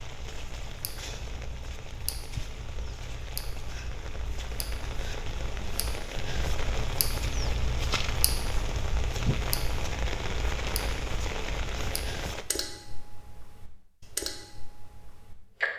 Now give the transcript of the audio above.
(no speech)